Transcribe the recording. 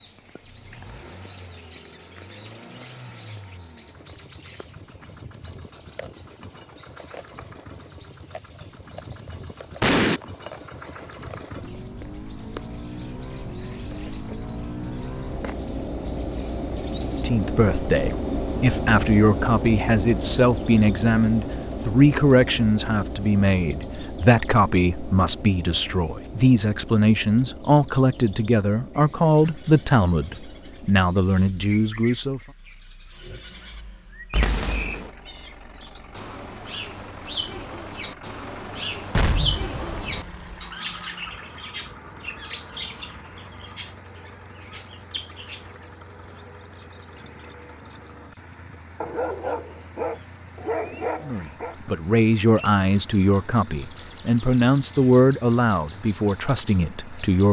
Birthday. If after your copy has itself been examined, 3 corrections have to be made. That copy must be destroyed. These explanations, all collected together, are called the Talmud. Now the learned Jews grew so far. But raise your eyes to your copy and pronounce the word aloud before trusting it to your